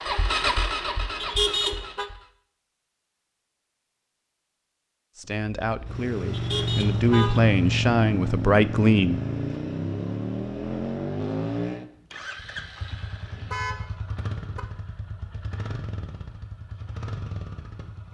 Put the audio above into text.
Stand out clearly, in the dewy plain shine with a bright gleam.